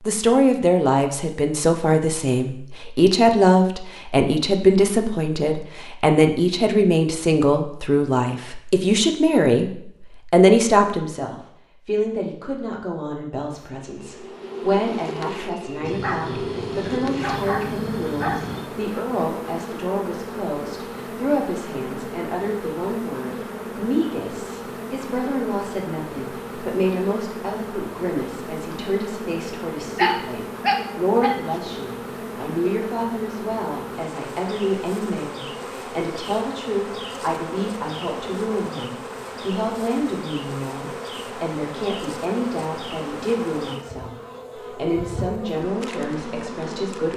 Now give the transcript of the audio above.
The story of their lives had been so far the same. Each had loved, and each had been disappointed, and then each had remained single through life. If you should marry, and then he stopped himself, feeling that he could not go on in Belle's presence. When, at 9:30, the colonel returned from the rooms, the Earl, as the door was closed, threw up his hands and uttered the one word, "Migas." His brother-in-law said nothing, but made a most eloquent grimace as he turned his face toward his soup plate. "Lord bless you, I knew your father as well as I ever knew any man, and to tell the truth, I believe I helped to ruin him. He held land of me, you know, and there can't be any doubt that he did ruin himself," and in some general terms expressed his good